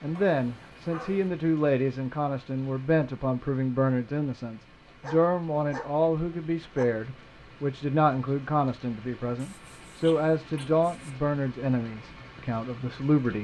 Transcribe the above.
And then, since he and the two ladies and Conniston were bent upon proving Bernard's innocence, Durham wanted all who could be spared, which did not include Conniston, to be present, so as to daunt Bernard's enemies' account of the Salubrity.